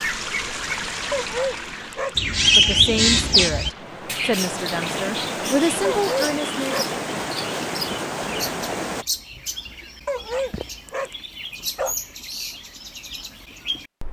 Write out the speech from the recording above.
But the same spirit, said Mr. Dempster, with a simple earnestness.